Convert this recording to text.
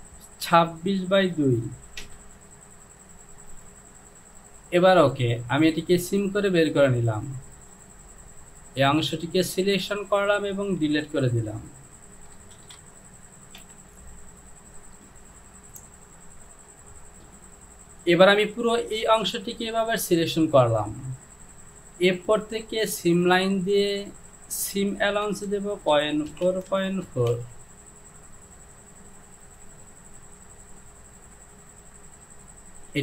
26/2। এবার ওকে, আমি এটিকে সিম করে বের করে নিলাম। এই অংশটিকে সিলেকশন করলাম এবং ডিলিট করে দিলাম। এবার আমি পুরো এই অংশটিকে এভাবে সিলেকশন করলাম। F4 থেকে সিম লাইন দিয়ে সিম অ্যালাউন্স দেব 0.4.4।